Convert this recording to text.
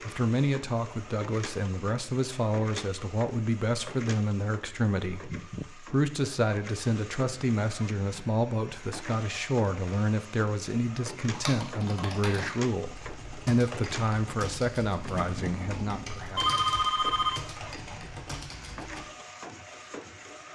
After many a talk with Douglas and the rest of his followers as to what would be best for them in their extremity, Bruce decided to send a trusty messenger in a small boat to the Scottish shore to learn if there was any discontent under the British rule, and if the time for a second uprising had not perhaps